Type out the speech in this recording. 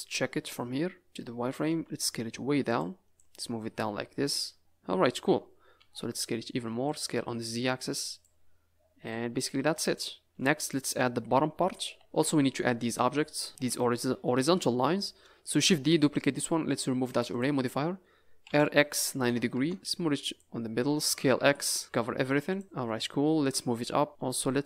check it from here to the wireframe. Let's scale it way down. Let's move it down like this. Alright, cool. So let's scale it even more, scale on the z-axis, and basically that's it. Next, let's add the bottom part. Also, we need to add these objects, these horizontal lines. So Shift D, duplicate this one. Let's remove that array modifier. RX 90 degree, smooth it on the middle, scale X, cover everything. Alright, cool. Let's move it up. Also, let's